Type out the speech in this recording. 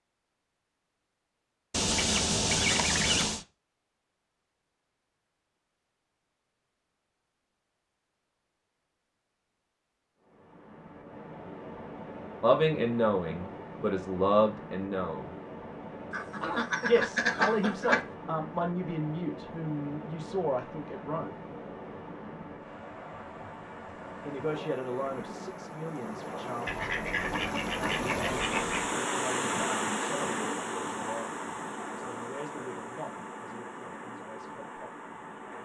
Loving and knowing what is loved and known. Yes, Ali himself, my Nubian mute, whom you saw, I think, at Rome. He negotiated a loan of 6 million for Charles.